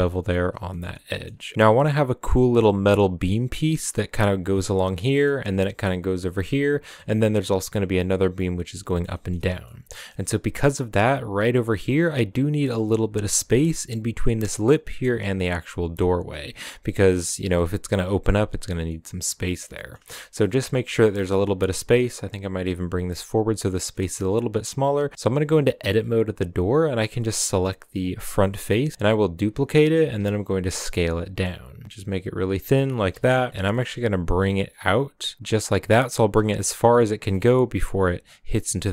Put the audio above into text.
bevel there on that edge. Now I want to have a cool little metal beam piece that kind of goes along here, and then it kind of goes over here, and then there's also going to be another beam which is going up and down. And so because of that, right over here, I do need a little bit of space in between this lip here and the actual doorway, because, you know, if it's going to open up, it's going to need some space there. So just make sure that there's a little bit of space. I think I might even bring this forward so the space is a little bit smaller. So I'm going to go into edit mode at the door, and I can just select the front face, and I will duplicate it, and then I'm going to scale it down. Just make it really thin like that, and I'm actually going to bring it out just like that. So I'll bring it as far as it can go before it hits into